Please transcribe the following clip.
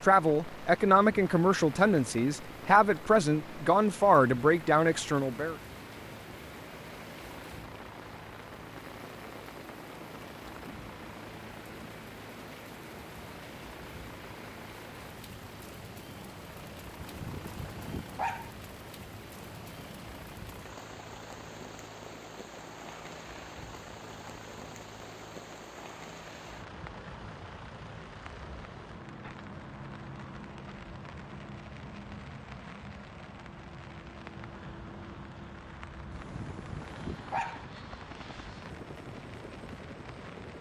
travel, economic and commercial tendencies have at present gone far to break down external barriers.